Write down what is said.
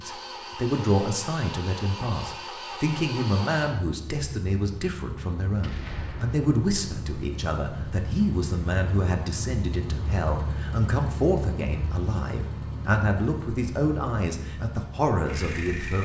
they would draw aside to let him pass, thinking him a man whose destiny was different from their own. And they would whisper to each other that he was the man who had descended into hell and come forth again alive, and had looked with his own eyes at the horrors of the Inferno.